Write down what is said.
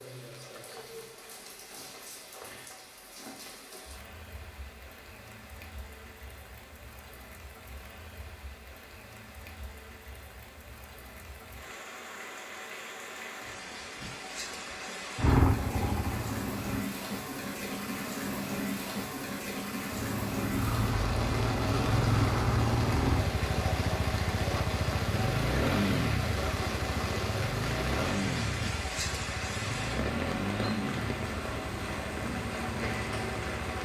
(no speech)